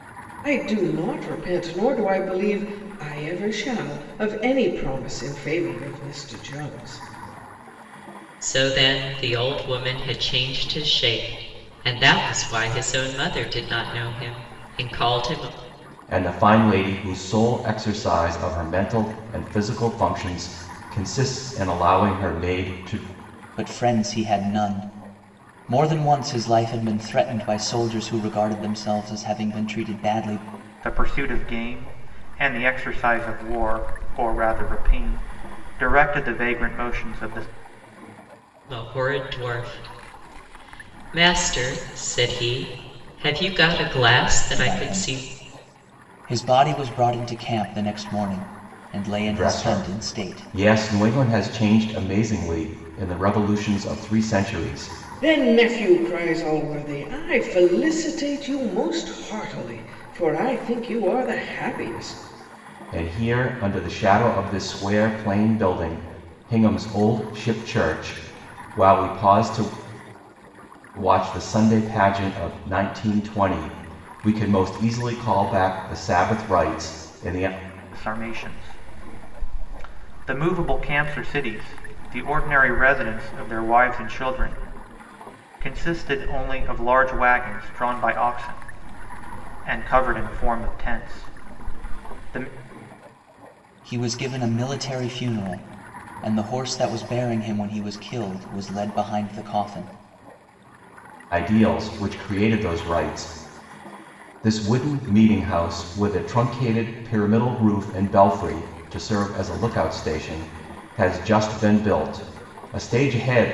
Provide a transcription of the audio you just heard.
I do not repent, nor do I believe I ever shall, of any promise in favor of Mr. Jones. So then the old woman had changed his shape, and that was why his own mother did not know him, and called him and the fine lady whose sole exercise of her mental and physical functions consists in allowing her maid to... But friends he had none. More than once his life had been threatened by soldiers who regarded themselves as having been treated badly. The pursuit of game and the exercise of war, or rather rapine, directed the vagrant motions of the horrid dwarf. "Master," said he, "have you got a glass that I could see?" His body was brought into camp the next morning, and lay in his tent in state. Yes, New England has changed amazingly in the revolutions of 3 centuries. "Then, nephew," cries Allworthy, "I felicitate you most heartily, for I think you are the happiest." And here, under the shadow of this square, plain building, Hingham's old ship church, while we pause to watch the Sunday pageant of 1920, we can most easily call back the Sabbath rites in the Sarmatians. The movable camps or cities, the ordinary residence of their wives and children, consisted only of large wagons drawn by oxen and covered in the form of tents. He was given a military funeral, and the horse that was bearing him when he was killed was led behind the coffin. Ideals which created those rites. This wooden meeting house with a truncated pyramidal roof and belfry to serve as a lookout station has just been built. A stage ahead